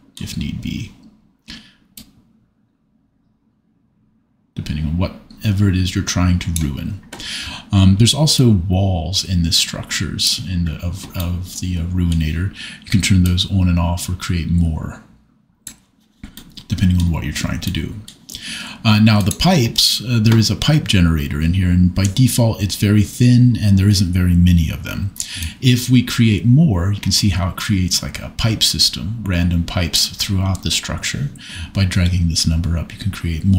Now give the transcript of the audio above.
if need be. Depending on whatever it is you're trying to ruin. There's also walls in the structures of the Ruinator. You can turn those on and off or create more, depending on what you're trying to do. Now the pipes, there is a pipe generator in here, and by default it's very thin and there isn't very many of them. If we create more, you can see how it creates like a pipe system, random pipes throughout the structure. By dragging this number up, you can create more.